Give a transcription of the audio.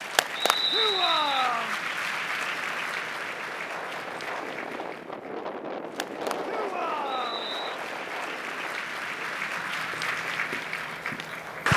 (no speech)